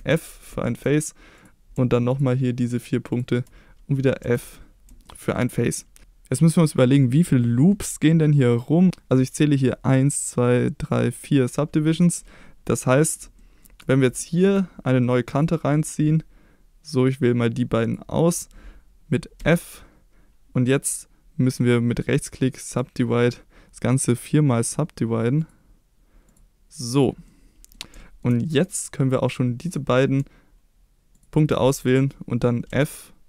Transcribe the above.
F für ein Face und dann nochmal hier diese 4 Punkte und wieder F für ein Face. Jetzt müssen wir uns überlegen, wie viele Loops gehen denn hier rum. Also ich zähle hier 1, 2, 3, 4 Subdivisions. Das heißt, wenn wir jetzt hier eine neue Kante reinziehen, so, ich wähle mal die beiden aus mit F und jetzt müssen wir mit Rechtsklick Subdivide das Ganze 4-mal subdividen. So, und jetzt können wir auch schon diese beiden Punkte auswählen und dann F